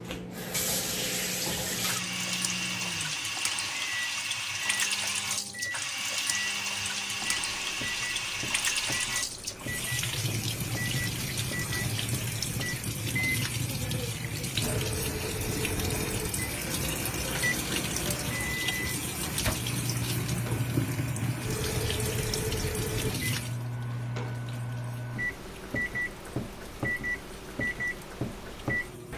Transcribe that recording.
(no speech)